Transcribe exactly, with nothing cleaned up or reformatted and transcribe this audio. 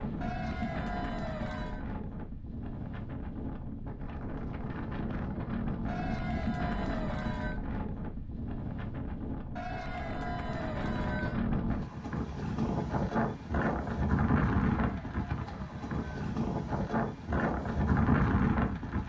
(no speech)